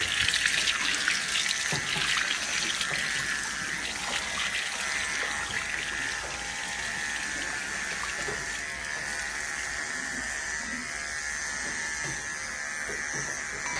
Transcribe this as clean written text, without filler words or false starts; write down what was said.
(no speech)